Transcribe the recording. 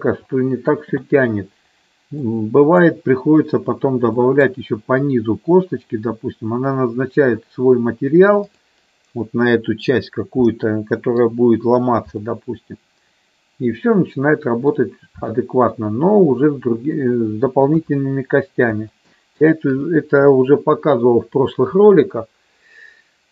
простыни, так все тянет. Бывает, приходится потом добавлять еще по низу косточки, допустим, она назначает свой материал, вот на эту часть какую-то, которая будет ломаться, допустим. И все начинает работать адекватно, но уже с дополнительными костями. Я это уже показывал в прошлых роликах.